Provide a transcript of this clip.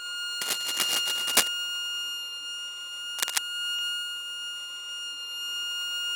(no speech)